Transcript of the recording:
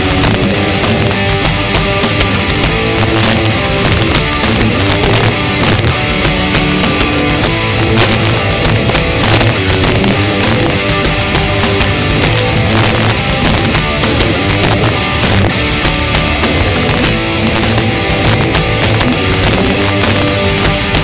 (no speech)